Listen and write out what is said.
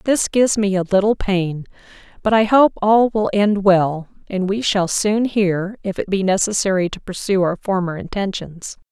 This gives me a little pain, but I hope all will end well, and we shall soon hear if it be necessary to pursue our former intentions.